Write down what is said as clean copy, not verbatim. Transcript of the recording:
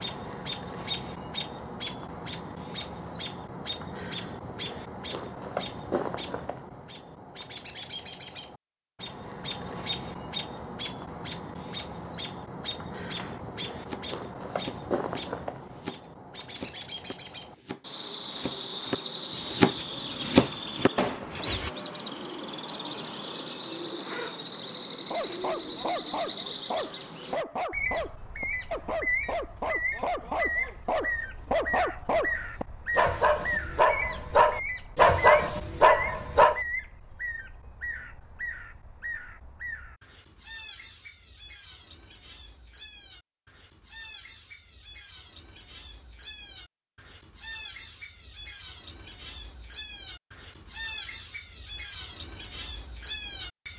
(no speech)